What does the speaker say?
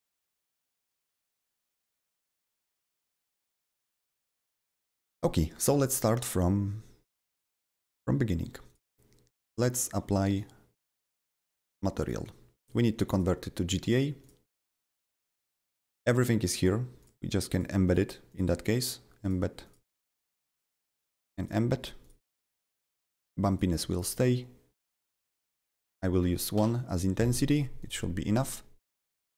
Okay, so let's start from beginning. Let's apply material. We need to convert it to GTA. Everything is here. We just can embed it in that case. Embed and embed. Bumpiness will stay. I will use 1 as intensity. It should be enough.